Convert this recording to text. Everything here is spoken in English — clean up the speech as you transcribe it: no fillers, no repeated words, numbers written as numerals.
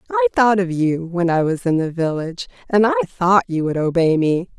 I thought of you when I was in the village, and I thought you would obey me.